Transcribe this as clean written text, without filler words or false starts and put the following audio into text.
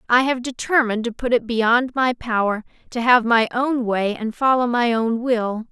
I have determined to put it beyond my power to have my own way and follow my own will.